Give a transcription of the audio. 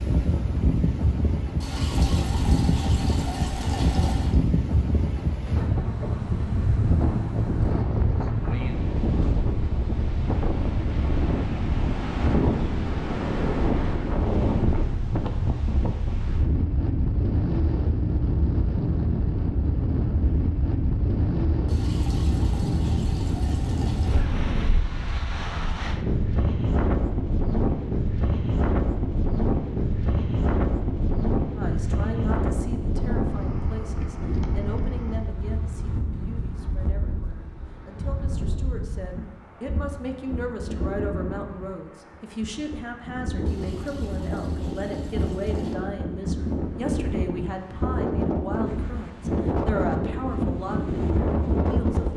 It must make you nervous to ride over mountain roads. If you shoot haphazard, you may cripple an elk and let it get away to die in misery. Yesterday we had pie made of wild currants. There are a powerful lot of them. Wheels of